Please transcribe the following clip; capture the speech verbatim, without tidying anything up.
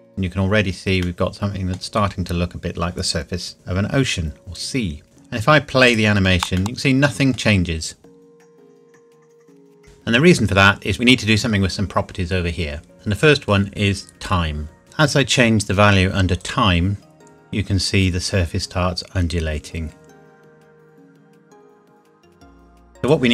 And you can already see we've got something that's starting to look a bit like the surface of an ocean or sea. And if I play the animation, you can see nothing changes. And the reason for that is we need to do something with some properties over here. And the first one is time. As I change the value under time, you can see the surface starts undulating. So what we need